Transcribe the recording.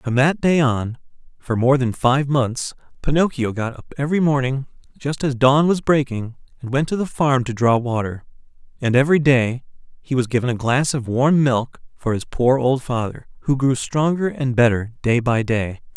From that day on, for more than 5 months, Pinocchio got up every morning, just as dawn was breaking, and went to the farm to draw water. And every day he was given a glass of warm milk for his poor old father, who grew stronger and better day by day.